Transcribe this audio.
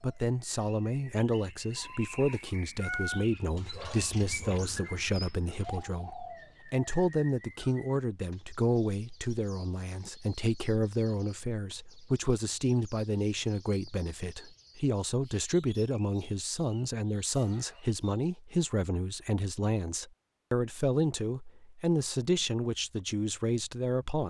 But then Salome and Alexis, before the king's death was made known, dismissed those that were shut up in the hippodrome, and told them that the king ordered them to go away to their own lands and take care of their own affairs, which was esteemed by the nation a great benefit. He also distributed among his sons and their sons his money, his revenues, and his lands. Herod fell into, and the sedition which the Jews raised thereupon,